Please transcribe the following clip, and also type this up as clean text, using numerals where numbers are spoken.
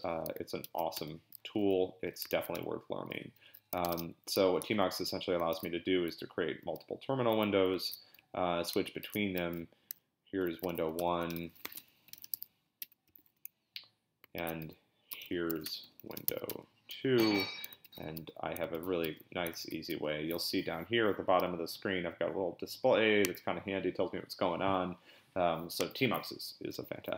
It's an awesome tool. It's definitely worth learning. So what Tmux essentially allows me to do is to create multiple terminal windows, switch between them. Here's window 1, and here's window 2. And I have a really nice, easy way. You'll see down here at the bottom of the screen, I've got a little display that's kind of handy, tells me what's going on. So Tmux is a fantastic